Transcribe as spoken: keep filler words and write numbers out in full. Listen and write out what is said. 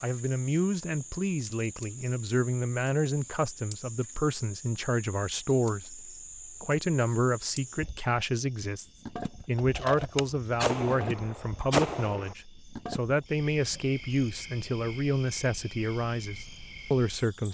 I have been amused and pleased lately in observing the manners and customs of the persons in charge of our stores. Quite a number of secret caches exist, in which articles of value are hidden from public knowledge, so that they may escape use until a real necessity arises. Circumstances